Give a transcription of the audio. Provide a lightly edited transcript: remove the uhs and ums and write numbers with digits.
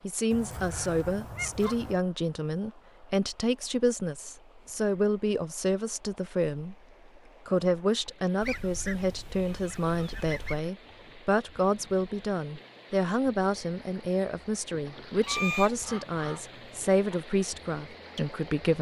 He seems a sober, steady young gentleman and takes to business, so will be of service to the firm. Could have wished another person had turned his mind that way, but God's will be done. There hung about him an air of mystery, which in Protestant eyes savoured of priestcraft and could be given